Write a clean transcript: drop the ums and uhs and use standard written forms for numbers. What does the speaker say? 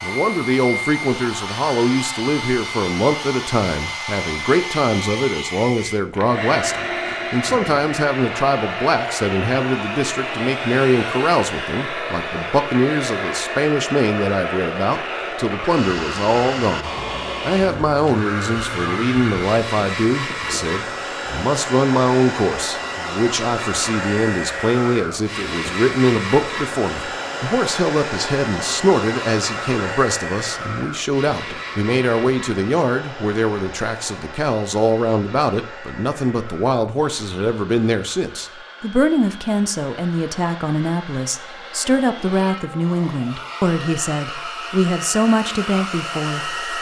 No wonder the old frequenters of Hollow used to live here for a month at a time, having great times of it as long as their grog lasted, and sometimes having the tribe of blacks that inhabited the district to make merry and carouse with them, like the buccaneers of the Spanish Main that I've read about, till the plunder was all gone. I have my own reasons for leading the life I do, he said. I must run my own course, which I foresee the end as plainly as if it was written in a book before me. The horse held up his head and snorted as he came abreast of us, and we showed out. We made our way to the yard, where there were the tracks of the cows all round about it, but nothing but the wild horses had ever been there since. The burning of Canso and the attack on Annapolis stirred up the wrath of New England. "Lord," he said, "we have so much to thank thee for.